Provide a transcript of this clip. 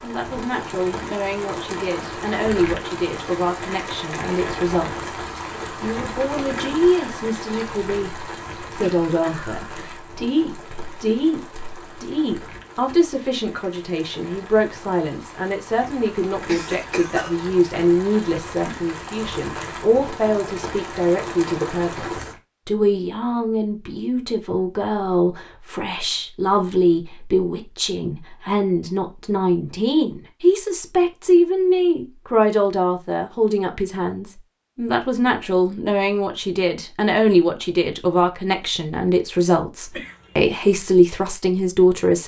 That was natural, knowing what she did, and only what she did, of our connection and its results. "You were born a genius, Mr. Nickleby," said old Arthur. "Deep, deep, deep." After sufficient cogitation he broke silence, and it certainly could not be objected that he used any needless circumlocution, or failed to speak directly to the purpose. "To a young and beautiful girl, fresh, lovely, bewitching, and not 19. "He suspects even me," cried old Arthur, holding up his hands. "That was natural, knowing what she did, and only what she did, of our connection and its results." Hastily thrusting his daughter aside,